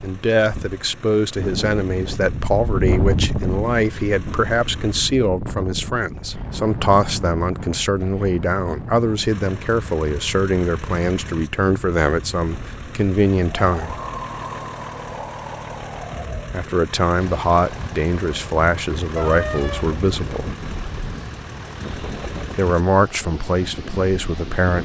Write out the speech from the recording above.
and death that exposed to his enemies that poverty which in life he had perhaps concealed from his friends. Some tossed them unconcernedly down, others hid them carefully, asserting their plans to return for them at some convenient time. After a time, the hot, dangerous flashes of the rifles were visible. They were marched from place to place with apparent